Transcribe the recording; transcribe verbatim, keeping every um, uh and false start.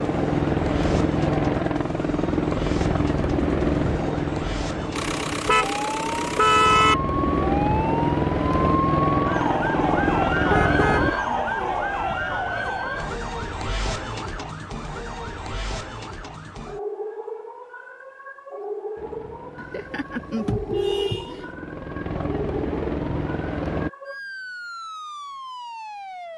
(no speech)